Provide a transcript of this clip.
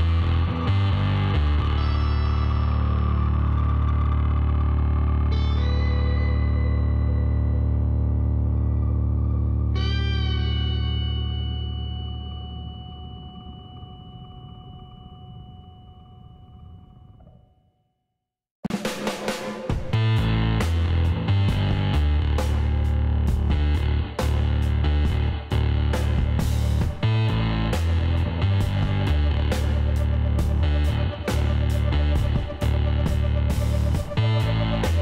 (no speech)